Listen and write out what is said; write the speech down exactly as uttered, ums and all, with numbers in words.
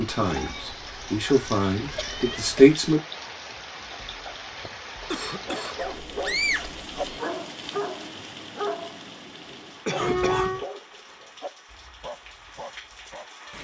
times we shall find that the statesman